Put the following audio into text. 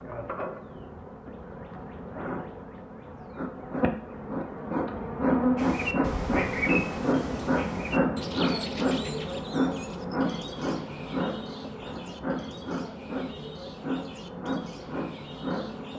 (no speech)